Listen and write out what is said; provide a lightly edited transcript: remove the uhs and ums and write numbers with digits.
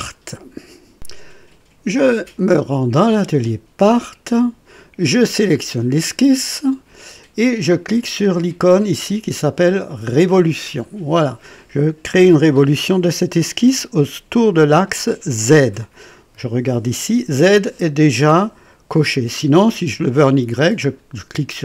Je me rends dans l'atelier Part, je sélectionne l'esquisse et je clique sur l'icône ici qui s'appelle Révolution. Voilà, je crée une révolution de cette esquisse autour de l'axe Z. Je regarde ici, Z est déjà coché. Sinon, si je le veux en Y, je clique sur